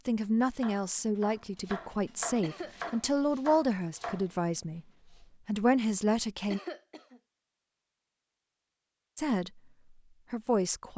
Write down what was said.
think of nothing else so likely to be quite safe until Lord Walderhurst could advise me. And when his letter came, said, her voice